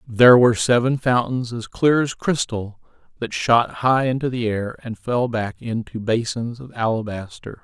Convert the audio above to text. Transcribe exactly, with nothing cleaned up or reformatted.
There were seven fountains as clear as crystal that shot high into the air and fell back into basins of alabaster.